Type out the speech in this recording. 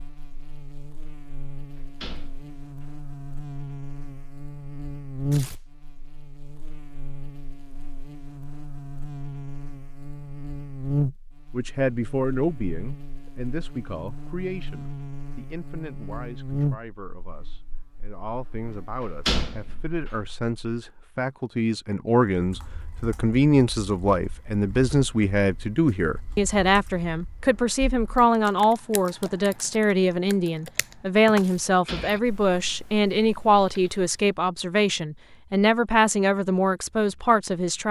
which had before no being, and this we call creation. The infinite wise contriver of us, and all things about us, have fitted our senses, faculties, and organs to the conveniences of life and the business we had to do here. His head after him, could perceive him crawling on all fours with the dexterity of an Indian, availing himself of every bush and inequality to escape observation, and never passing over the more exposed parts of his tribe.